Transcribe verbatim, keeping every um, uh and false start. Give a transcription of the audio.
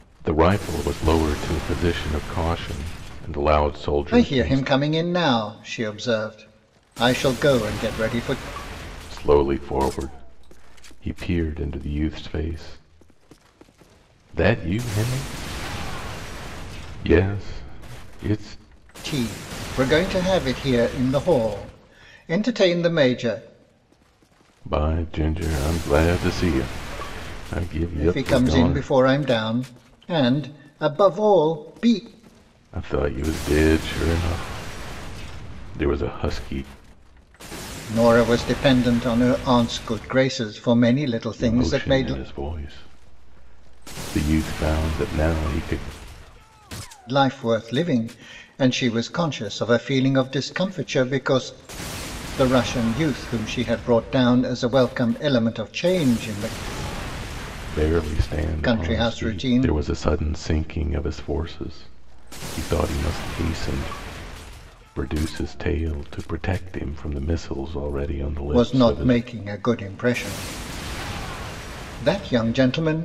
The rifle was lowered to a position of caution, and allowed soldiers... I hear him coming in now, she observed. I shall go and get ready for... Slowly forward, he peered into the youth's face. That you, Henry? Yes, it's... Tea. We're going to have it here in the hall. Entertain the Major. By Ginger, I'm glad to see you. I give you if up he comes in before I'm down. And, above all, be... I thought you was dead, sure enough. There was a husky... Nora was dependent on her aunt's good graces for many little things that made... in his voice. The youth found that now he could... life worth living, and she was conscious of a feeling of discomfiture because the Russian youth whom she had brought down as a welcome element of change in the barely stand country house routine. There was a sudden sinking of his forces. He thought he must hasten to reduce his tail to protect him from the missiles already on the lips. Was not making a good impression. That young gentleman